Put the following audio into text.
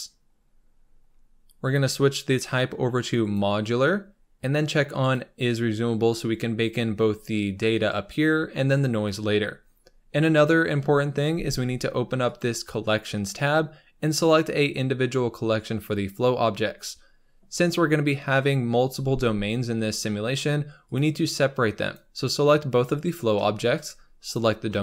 We're going to switch the type over to modular and then check on is resumable so we can bake in both the data up here and then the noise later. And another important thing is we need to open up this collections tab and select a individual collection for the flow objects. Since we're going to be having multiple domains in this simulation, we need to separate them. So select both of the flow objects, select the domain